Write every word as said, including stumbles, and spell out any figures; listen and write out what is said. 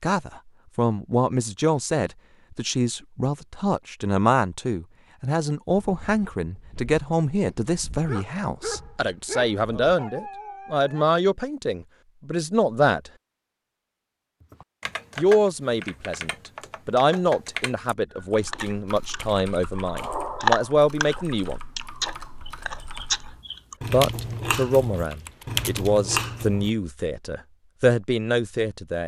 gather from what Missus Jones said that she's rather touched in her mind, too, and has an awful hankering to get home here to this very house. I don't say you haven't earned it. I admire your painting, but it's not that. Yours may be pleasant, but I'm not in the habit of wasting much time over mine. Might as well be making a new one. But for Romoran, it was the new theatre. There had been no theatre there